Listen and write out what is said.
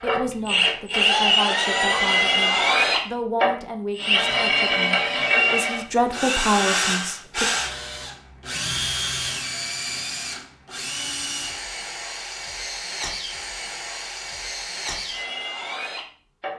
It was not the physical hardship that bothered him, though want and weakness tortured him. It was his dreadful powerlessness